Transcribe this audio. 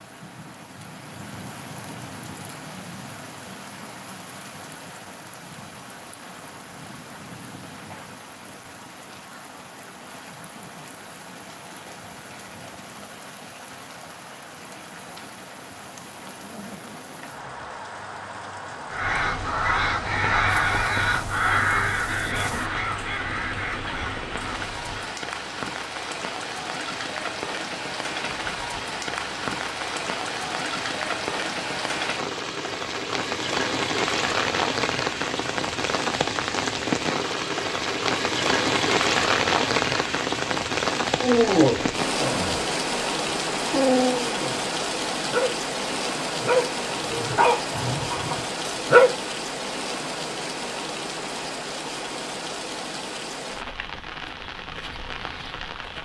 (no speech)